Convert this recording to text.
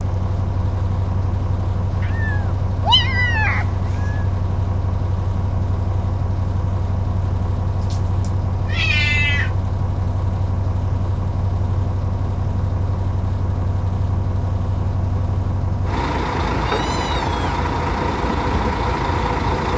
(no speech)